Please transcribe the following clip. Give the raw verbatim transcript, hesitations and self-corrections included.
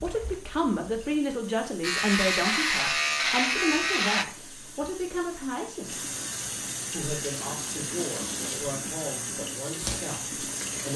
What had become of the three little Jutterlys and their donkey cart? And for the matter of that, what had become of Hyacinth? Who had been asked before, but were involved but one scout.